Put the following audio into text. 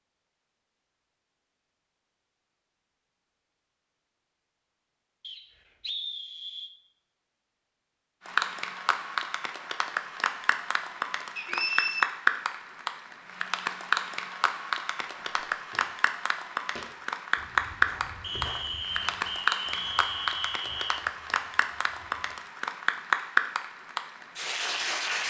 (no speech)